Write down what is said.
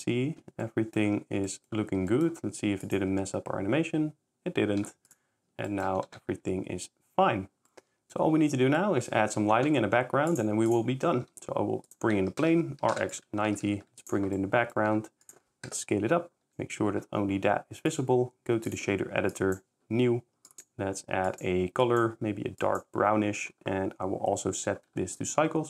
see, everything is looking good. Let's see if it didn't mess up our animation. It didn't. And now everything is fine. So all we need to do now is add some lighting in the background and then we will be done. So I will bring in the plane, RX90, let's bring it in the background. Let's scale it up, make sure that only that is visible. Go to the shader editor, new. Let's add a color, maybe a dark brownish, and I will also set this to cycles.